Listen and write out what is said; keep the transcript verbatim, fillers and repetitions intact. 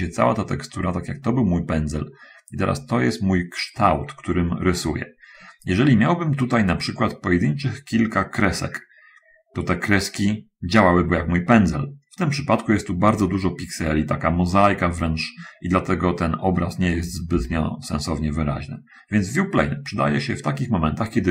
cała ta tekstura, tak jak to był mój pędzel i teraz to jest mój kształt, którym rysuję. Jeżeli miałbym tutaj na przykład pojedynczych kilka kresek, to te kreski działałyby jak mój pędzel. W tym przypadku jest tu bardzo dużo pikseli, taka mozaika wręcz i dlatego ten obraz nie jest zbytnio sensownie wyraźny. Więc viewplane przydaje się w takich momentach, kiedy